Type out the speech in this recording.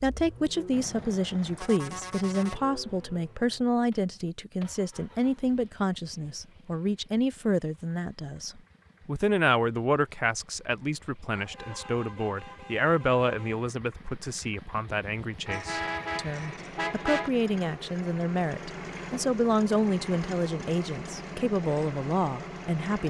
Now take which of these suppositions you please, it is impossible to make personal identity to consist in anything but consciousness, or reach any further than that does. Within an hour, the water casks at least replenished and stowed aboard, the Arabella and the Elizabeth put to sea upon that angry chase. Appropriating actions and their merit, and so belongs only to intelligent agents, capable of a law, and happy